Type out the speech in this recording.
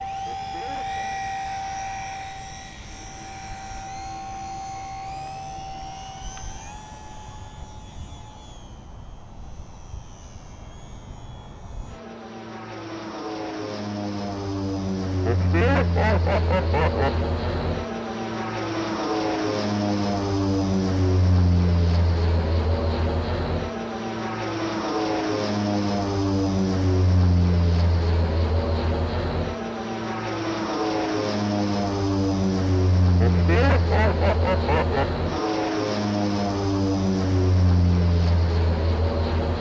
(no speech)